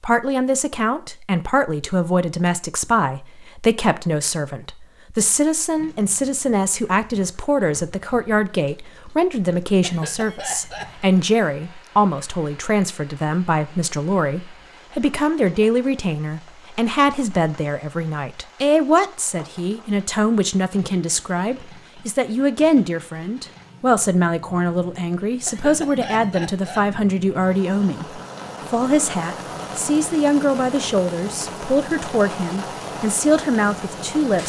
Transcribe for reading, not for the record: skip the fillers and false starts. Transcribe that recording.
Partly on this account, and partly to avoid a domestic spy, they kept no servant. The citizen and citizeness who acted as porters at the courtyard gate rendered them occasional service, and Jerry, almost wholly transferred to them by Mr. Lorry, had become their daily retainer, and had his bed there every night. What, said he, in a tone which nothing can describe, is that you again, dear friend? Well, said Malicorne, a little angry, suppose I were to add them to the 500 you already owe me. Fall his hat, seized the young girl by the shoulders, pulled her toward him, and sealed her mouth with 2 lips